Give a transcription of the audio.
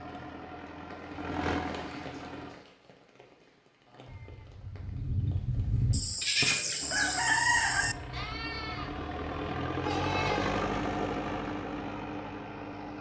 (no speech)